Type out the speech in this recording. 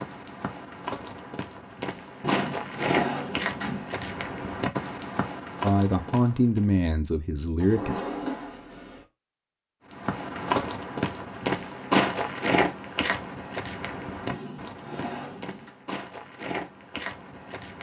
by the haunting demands of his lyric